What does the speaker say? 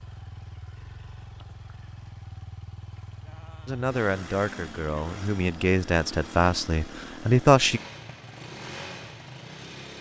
There was another and darker girl, whom he had gazed at steadfastly, and he thought she